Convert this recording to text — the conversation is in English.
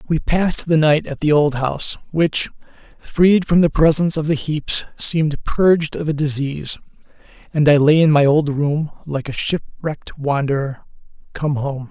We passed the night at the old house, which, freed from the presence of the Heaps, seemed purged of a disease, and I lay in my old room like a shipwrecked wanderer come home.